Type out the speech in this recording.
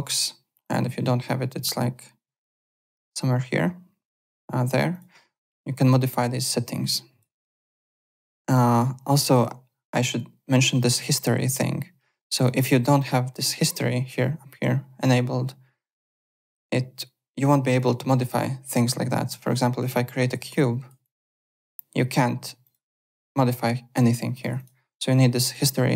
box, and if you don't have it, it's like somewhere here, there. You can modify these settings. Also, I should mention this history thing. So if you don't have this history here, up here, enabled, you won't be able to modify things like that. For example, if I create a cube, you can't modify anything here. So you need this history